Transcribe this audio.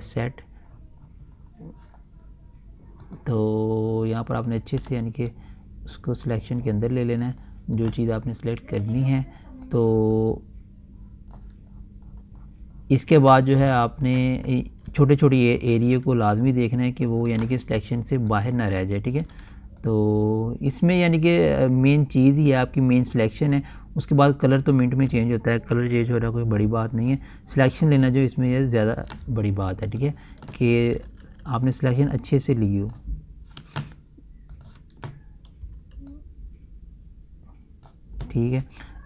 Set. तो यहाँ पर आपने अच्छे से यानी कि उसको सिलेक्शन के अंदर ले लेना है, जो चीज़ आपने सेलेक्ट करनी है। तो इसके बाद जो है आपने छोटे छोटे एरिया को लाजमी देखना है कि वो यानी कि सिलेक्शन से बाहर ना रह जाए, ठीक है। तो इसमें यानी कि मेन चीज़ ही है आपकी मेन सिलेक्शन है। उसके बाद कलर तो मिनट में चेंज होता है, कलर चेंज हो रहा है कोई बड़ी बात नहीं है, सिलेक्शन लेना जो इसमें यह ज़्यादा बड़ी बात है, ठीक है, कि आपने सिलेक्शन अच्छे से ली हो। ठीक है।